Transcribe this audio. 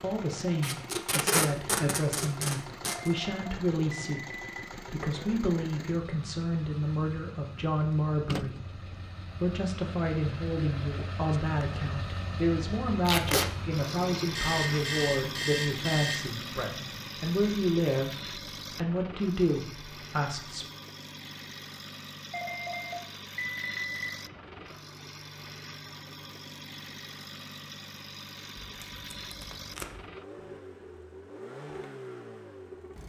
All the same, I said, addressing him, we shan't release you, because we believe you're concerned in the murder of John Marbury. We're justified in holding you on that account. There is more magic in a 1,000-pound reward than you fancy, Brett. And where do you live? And what do you do? Asked